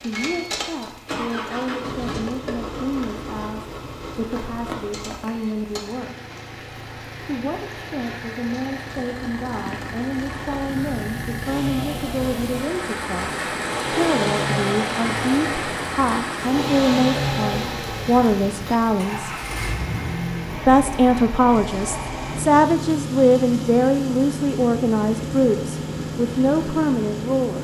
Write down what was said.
Years past, we have always shared the notion of genius as the capacity for unlimited work. To what extent is a man's faith in God and in his fellow men determine his ability to raise itself? Parallel to these are deep, hot, and for the most part, waterless valleys. Best anthropologists, savages live in very loosely organized groups with no permanent ruler.